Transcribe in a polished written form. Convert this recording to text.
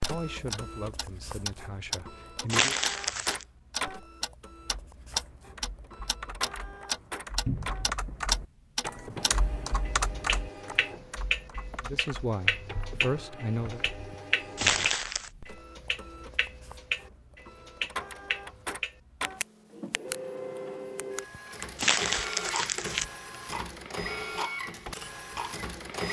I should have loved him, said Natasha. This is why. First, I know that.